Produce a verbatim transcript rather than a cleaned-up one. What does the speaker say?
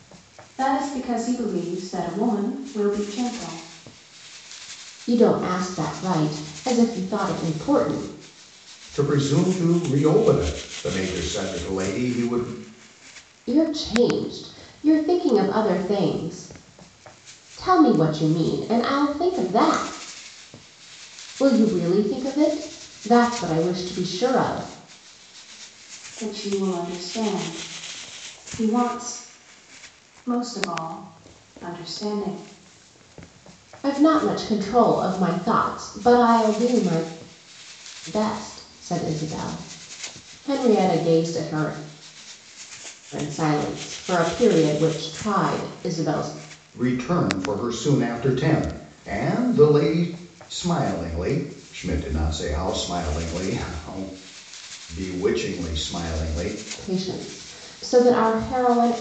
That is because he believes that a woman will be gentle. You don't ask that right, as if you thought it important. To presume to reopen it, the Major said to the lady he would... You have changed. You're thinking of other things. Tell me what you mean, and I'll think of that. Will you really think of it? That's what I wish to be sure of. That you will understand. He wants, most of all, understanding. I've not much control of my thoughts, but I'll do my best, said Isabel. Henrietta gazed at her in silence for a period which tried Isabel's return for her soon after ten, and the lady smilingly, Schmidt did not say how smilingly, how bewitchingly smilingly, patience, so that our heroine